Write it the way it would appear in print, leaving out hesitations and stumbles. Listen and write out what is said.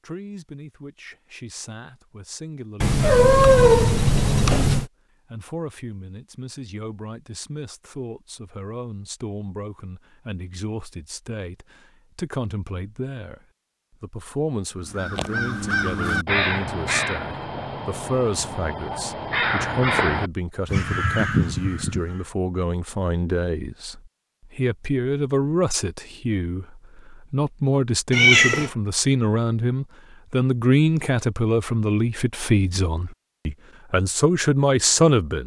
Trees beneath which she sat were singularly and for a few minutes Mrs. Yeobright dismissed thoughts of her own storm-broken and exhausted state to contemplate theirs. The performance was that of bringing together and building into a stack the furze faggots which Humphrey had been cutting for the captain's use during the foregoing fine days. He appeared of a russet hue, not more distinguishable from the scene around him than the green caterpillar from the leaf it feeds on. "And so should my son have been,"